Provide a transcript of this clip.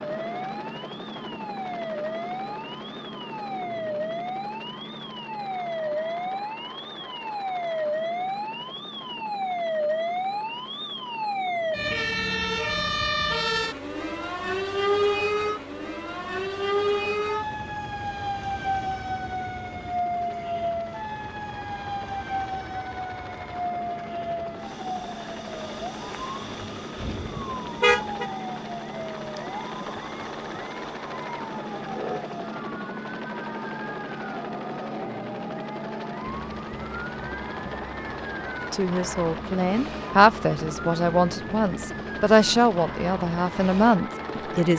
To his whole plan? Half that is what I want at once, but I shall want the other half in a month. It is